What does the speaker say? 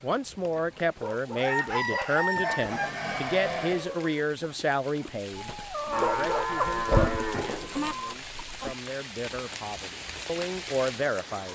Once more, Kepler made a determined attempt to get his arrears of salary paid and rescue himself and his family from their bitter poverty. Or verified